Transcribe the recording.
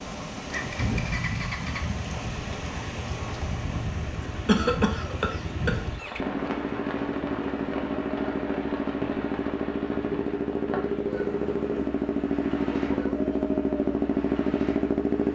(no speech)